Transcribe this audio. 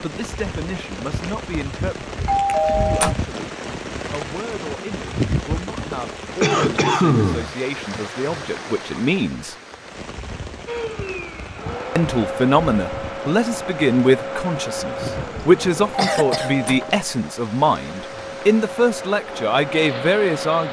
But this definition must not be interpreted too absolutely. A word or image will not have all the same associations as the object which it means. Mental phenomena. Let us begin with consciousness, which is often thought to be the essence of mind. In the first lecture, I gave various arguments